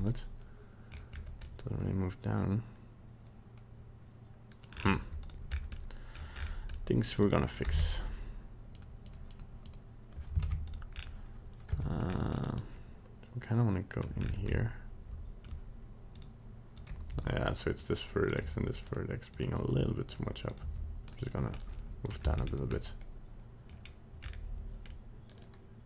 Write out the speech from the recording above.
What? Doesn't really move down. Things we're gonna fix. We kind of want to go in here. Yeah, so it's this vertex and this vertex being a little bit too much up. I'm just gonna move down a little bit.